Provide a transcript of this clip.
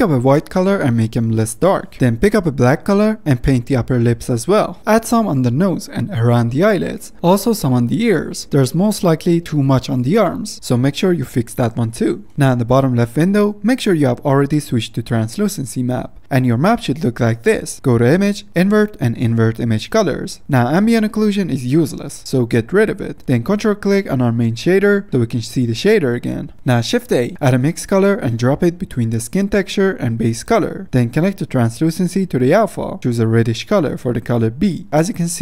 Pick up a white color and make him less dark. Then pick up a black color and paint the upper lips as well. Add some on the nose and around the eyelids. Also some on the ears. There's most likely too much on the arms, so make sure you fix that one too. Now in the bottom left window, make sure you have already switched to translucency map. And your map should look like this. Go to image, invert and invert image colors. Now ambient occlusion is useless, so get rid of it. Then control click on our main shader so we can see the shader again. Now shift A, add a mix color and drop it between the skin texture and base color. Then connect the translucency to the alpha. Choose a reddish color for the color B. As you can see,